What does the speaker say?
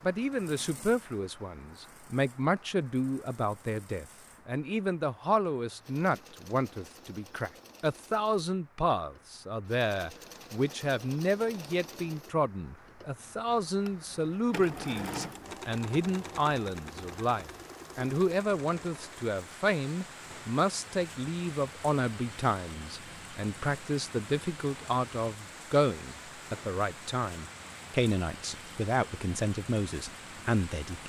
But even the superfluous ones make much ado about their death, and even the hollowest nut wanteth to be cracked. 1,000 paths are there which have never yet been trodden, 1,000 salubrities and hidden islands of life. And whoever wanteth to have fame must take leave of honour betimes, and practice the difficult art of going at the right time. Canaanites, without the consent of Moses, and their